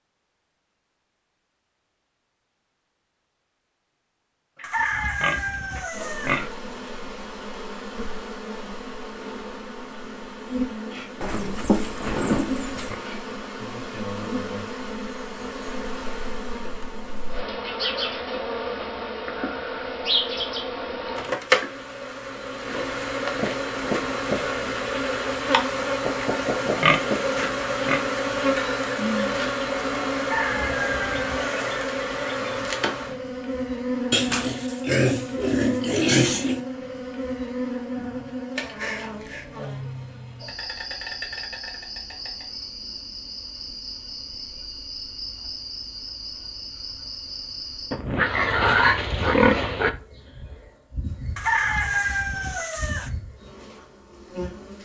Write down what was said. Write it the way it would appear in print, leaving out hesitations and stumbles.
(no speech)